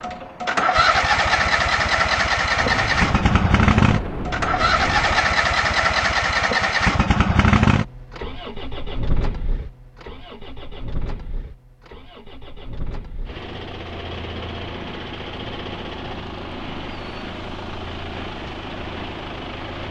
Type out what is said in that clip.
(no speech)